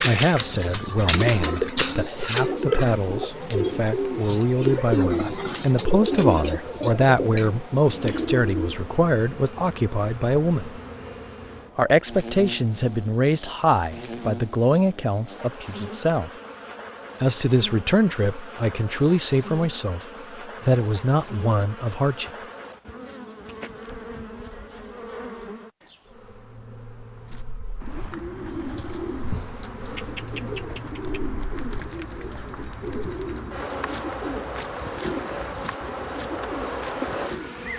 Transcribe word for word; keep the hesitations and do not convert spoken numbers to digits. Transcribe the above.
I have said, well manned, that half the paddles, in fact, were wielded by women, and the post of honor, or that where most dexterity was required, was occupied by a woman. Our expectations had been raised high by the glowing accounts of Puget Sound. As to this return trip, I can truly say for myself that it was not one of hardship.